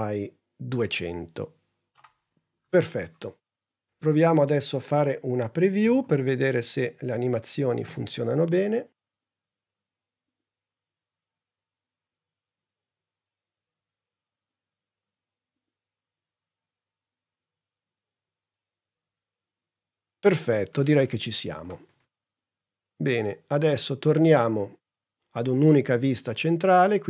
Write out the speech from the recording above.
fai 200. Perfetto. Proviamo adesso a fare una preview per vedere se le animazioni funzionano bene. Perfetto, direi che ci siamo. Bene, adesso torniamo ad un'unica vista centrale,